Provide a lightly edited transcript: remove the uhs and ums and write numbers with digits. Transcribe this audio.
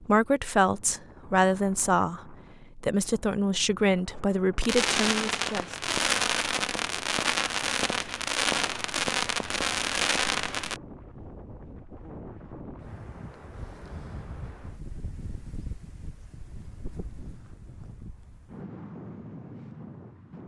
Margaret felt, rather than saw, that Mr. Thornton was chagrined by the repeated turning of his chest.